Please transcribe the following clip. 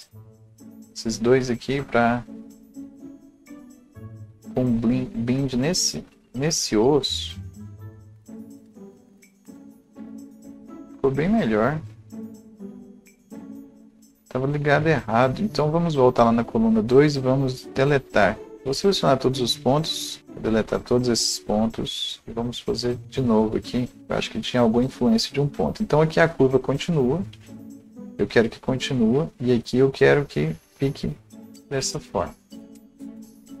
esses dois aqui para um bind nesse osso. Ficou bem melhor. Estava ligado errado. Então vamos voltar lá na coluna 2 e vamos deletar. Vou selecionar todos os pontos, deletar todos esses pontos e vamos fazer de novo aqui. Eu acho que tinha alguma influência de um ponto. Então aqui a curva continua. Eu quero que continue e aqui eu quero que fique dessa forma.